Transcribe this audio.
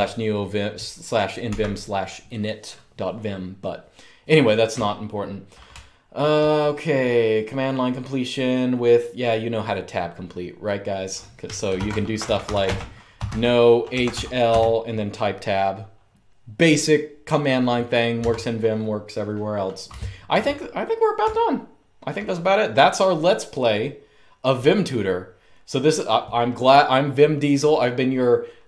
/neovim/invim/init.vim, but anyway, that's not important. Okay, command line completion with, yeah, you know how to tab complete, right guys? So you can do stuff like no HL and then type tab. Basic command line thing, works in Vim, works everywhere else. I think we're about done. I think that's about it. That's our Let's Play of Vim Tutor. So this is, I'm Vim Diesel. I've been your